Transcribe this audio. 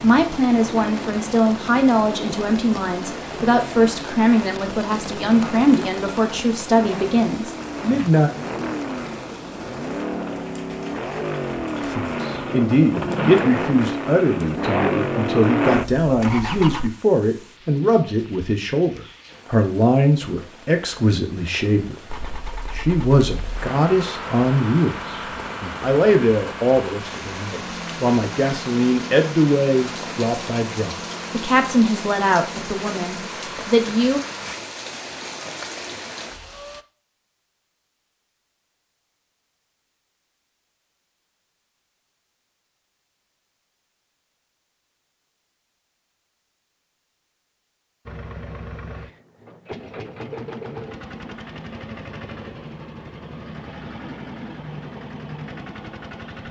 My plan is one for instilling high knowledge into empty minds without first cramming them with what has to be uncrammed again before true study begins. Midnight. Indeed, it refused utterly to move until he got down on his knees before it and rubbed it with his shoulder. Her lines were exquisitely shapely. She was a goddess on wheels. I lay there all the rest of the night, while my gasoline ebbed away drop by drop. The captain has let out at the woman that you...